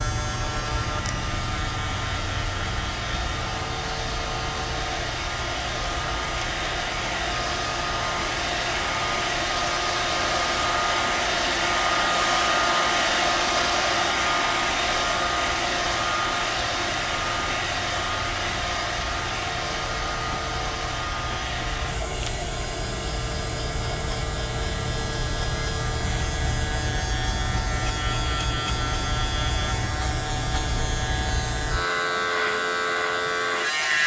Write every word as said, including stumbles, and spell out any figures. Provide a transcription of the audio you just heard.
(no speech)